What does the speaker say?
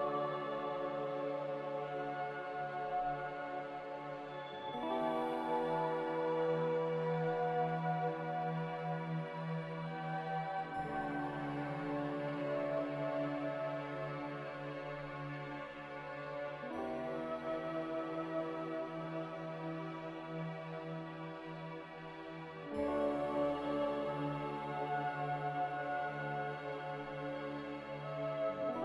(no speech)